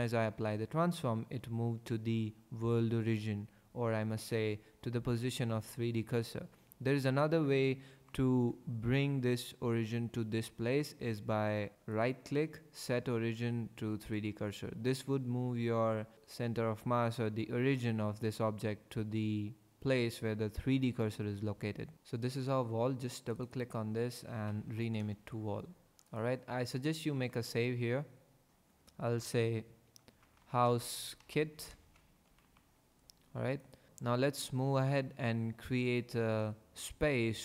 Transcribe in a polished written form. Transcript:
As I apply the transform, it moved to the world origin, or I must say to the position of 3D cursor. There is another way to bring this origin to this place is by right click, set origin to 3D cursor. This would move your center of mass or the origin of this object to the place where the 3D cursor is located. So this is our wall. Just double click on this and rename it to wall. Alright, I suggest you make a save here. I'll say house kit. Alright, now let's move ahead and create a space